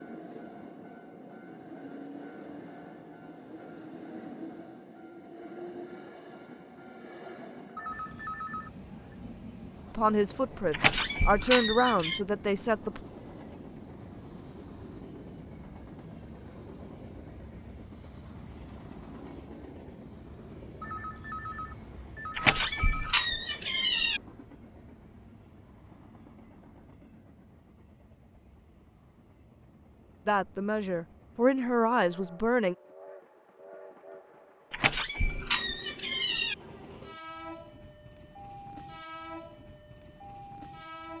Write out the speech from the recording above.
Upon his footprints are turned around so that they set the... that the measure, for in her eyes was burning.